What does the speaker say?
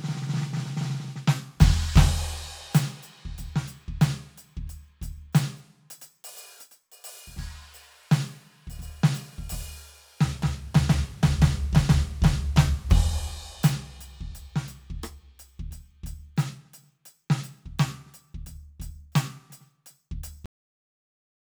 (no speech)